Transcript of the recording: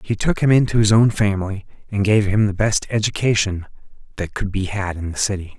He took him into his own family and gave him the best education that could be had in the city.